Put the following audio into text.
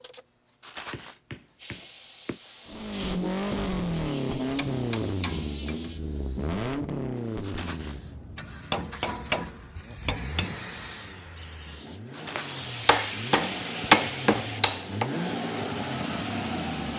(no speech)